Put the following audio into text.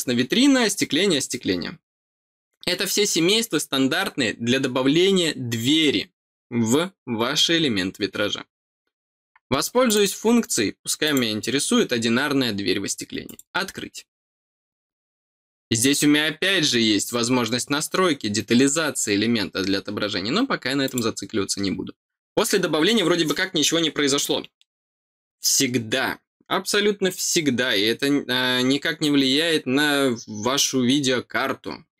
витрина, остекление. Это все семейства стандартные для добавления двери в ваш элемент витража. Воспользуюсь функцией, пускай меня интересует одинарная дверь в остеклении. Открыть. Здесь у меня опять же есть возможность настройки, детализации элемента для отображения, но пока я на этом зацикливаться не буду. После добавления вроде бы как ничего не произошло. Всегда, абсолютно всегда, и это никак не влияет на вашу видеокарту.